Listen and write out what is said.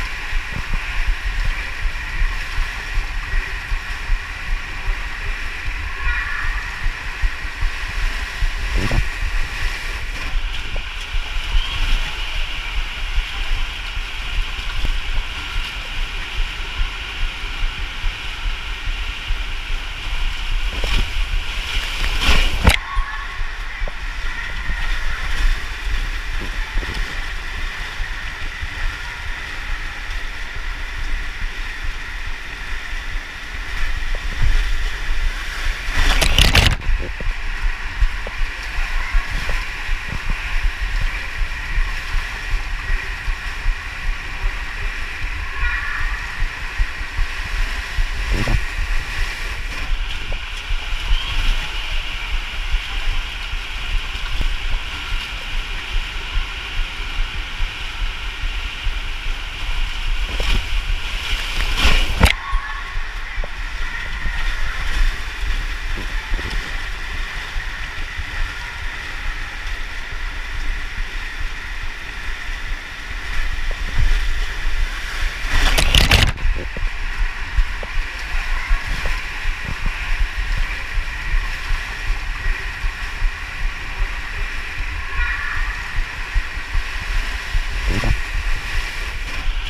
(no speech)